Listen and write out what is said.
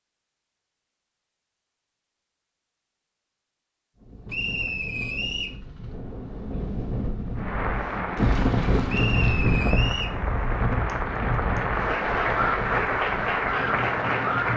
(no speech)